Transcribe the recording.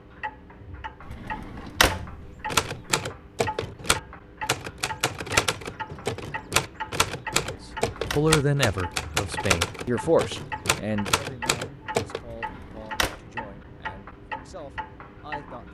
Fuller than ever of Spain. Your force, and every man is called upon to join, and for myself, I thought